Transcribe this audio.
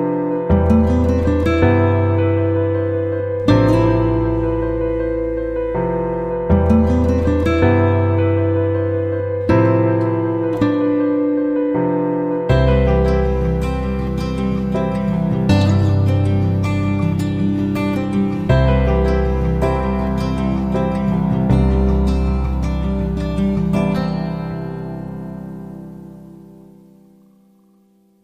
(no speech)